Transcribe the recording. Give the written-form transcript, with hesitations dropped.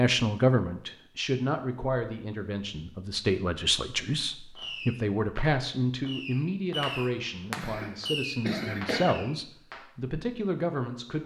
national government should not require the intervention of the state legislatures if they were to pass into immediate operation upon the citizens themselves. The particular governments could